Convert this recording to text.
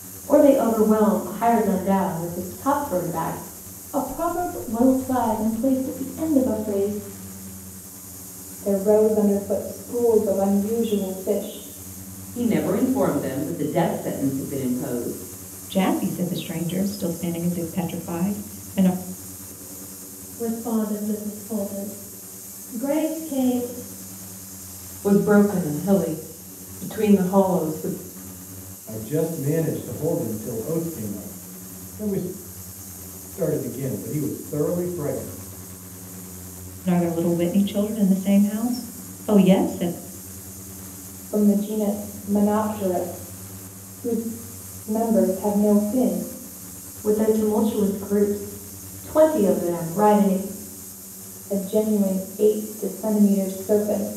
or they overwhelm a hired-man down with his top-thrown bag, a proverb well tried and placed at the end of a phrase. There rose underfoot schools of unusual fish. He never informed them that the death sentence had been imposed. Jassy, said the stranger, still standing as if petrified, responded Mrs. Fulton. Grace Cave was broken and hilly, between the hollows. I just managed to hold him until Oates came up. Then we started again, but he was thoroughly frightened. Are there little Whitney children in the same house? Oh, yes. From the genus Monopterus, whose members have no fins. With their tumultuous groups, 20 of them riding a genuine 8 centimeter serpent